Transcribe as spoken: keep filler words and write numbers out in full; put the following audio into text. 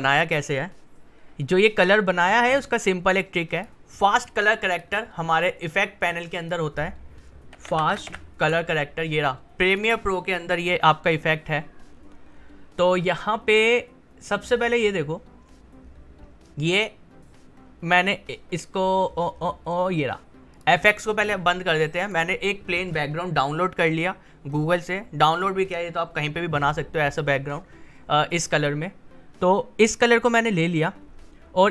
बनाया कैसे है, जो ये कलर बनाया है उसका सिंपल एक ट्रिक है। फास्ट कलर करेक्टर हमारे इफेक्ट पैनल के अंदर होता है। फास्ट कलर करेक्टर ये रहा, प्रीमियर प्रो के अंदर ये आपका इफेक्ट है। तो यहाँ पे सबसे पहले ये देखो, ये मैंने इसको ओ, ओ, ओ, ये रहा, एफएक्स को पहले बंद कर देते हैं। मैंने एक प्लेन बैकग्राउंड डाउनलोड कर लिया गूगल से। डाउनलोड भी किया है तो आप कहीं पे भी बना सकते हो ऐसा बैकग्राउंड इस कलर में। तो इस कलर को मैंने ले लिया और